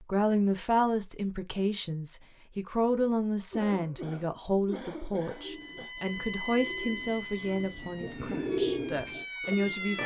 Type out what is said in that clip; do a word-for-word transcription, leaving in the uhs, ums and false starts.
Growling the foulest imprecations, he crawled along the sand till he got hold of the porch, and could hoist himself again upon his crutch. And you're to be